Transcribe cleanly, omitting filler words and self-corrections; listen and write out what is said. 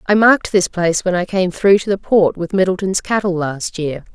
I marked this place when I came through to the port with Middleton's cattle last year.